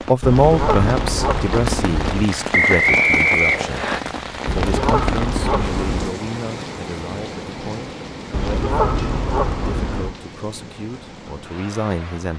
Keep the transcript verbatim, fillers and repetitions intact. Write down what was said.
Of them all, perhaps Debussy least regretted the interruption, for his confidence in the radio arena had arrived at the point where he found it difficult to prosecute or to resign his